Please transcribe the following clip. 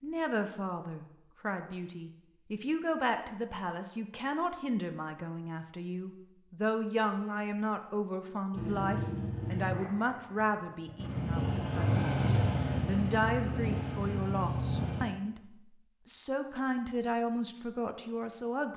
"Never, father," cried Beauty. "If you go back to the palace, you cannot hinder my going after you. Though young, I am not over fond of life, and I would much rather be eaten up by the monster than die of grief for your loss. So kind that I almost forgot you are so ugly.